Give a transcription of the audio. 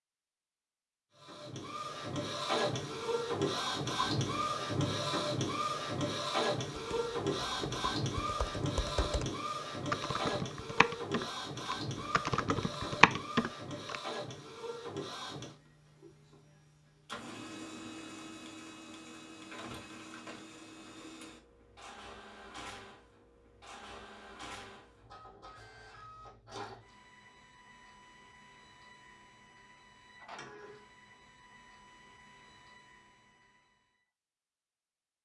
(no speech)